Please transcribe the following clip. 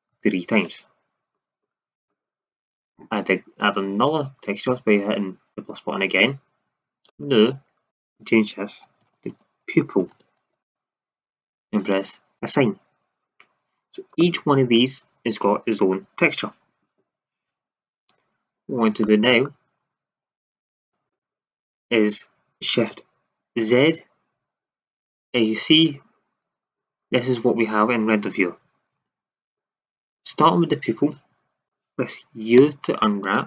3 times. Add another texture by hitting the plus button again. Now change this to pupil and press assign. So each one of these has got its own texture. What I want to do now is Shift Z. As you see, this is what we have in render view. Starting with the pupil, press U to unwrap.